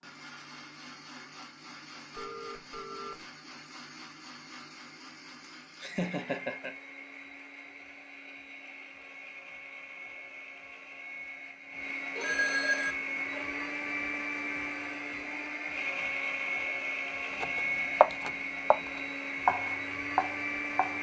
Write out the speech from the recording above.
(no speech)